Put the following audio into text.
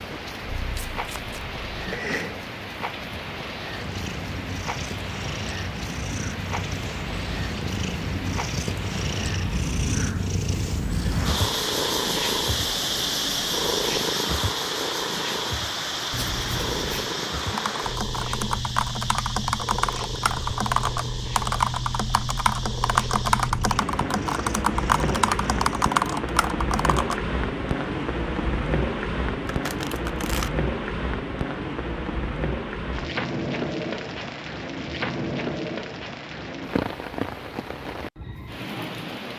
(no speech)